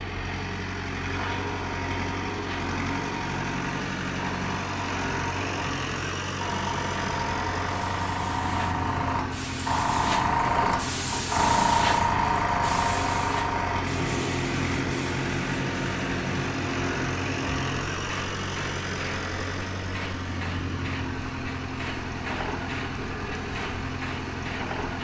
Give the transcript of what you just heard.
(no speech)